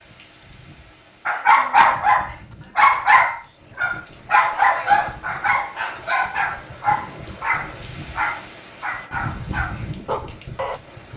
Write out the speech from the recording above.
(no speech)